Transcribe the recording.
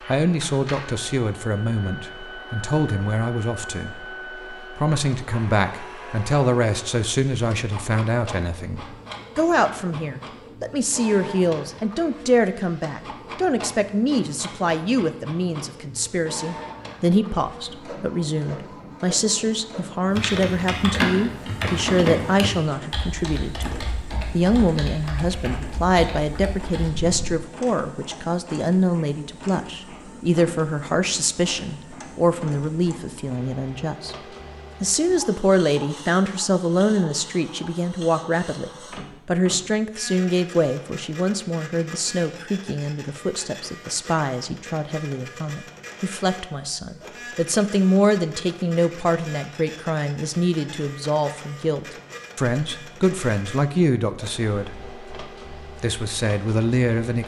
I only saw Dr. Seward for a moment and told him where I was off to, promising to come back and tell the rest so soon as I should have found out anything. Go out from here. Let me see your heels, and don't dare to come back. Don't expect me to supply you with the means of conspiracy. Then he paused, but resumed. My sisters, if harm should ever happen to you, be sure that I shall not have contributed to it. The young woman and her husband replied by a deprecating gesture of horror which caused the unknown lady to blush, either for her harsh suspicion or from the relief of feeling it unjust. As soon as the poor lady found herself alone in the street, she began to walk rapidly, but her strength soon gave way, for she once more heard the snow creaking under the footsteps of the spy as he trod heavily upon it. Reflect, my son, that something more than taking no part in that great crime is needed to absolve from guilt. Friends, good friends, like you, Dr. Seward. This was said with a leer of an